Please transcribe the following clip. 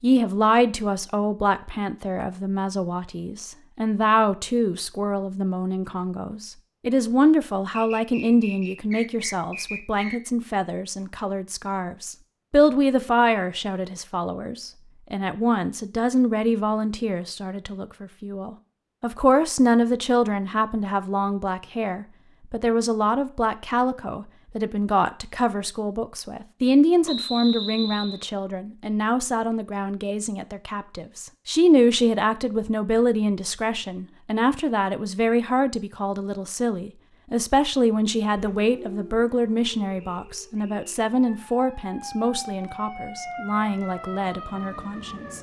Ye have lied to us, O Black Panther of the Mazawatis, and thou, too, Squirrel of the moaning Congos. It is wonderful how like an Indian you can make yourselves with blankets and feathers and colored scarves. Build we the fire, shouted his followers, and at once a dozen ready volunteers started to look for fuel. Of course, none of the children happened to have long black hair, but there was a lot of black calico that had been got to cover school books with. The Indians had formed a ring round the children, and now sat on the ground gazing at their captives. She knew she had acted with nobility and discretion, and after that it was very hard to be called a little silly, especially when she had the weight of the burglared missionary box and about 7 and 4 pence, mostly in coppers, lying like lead upon her conscience.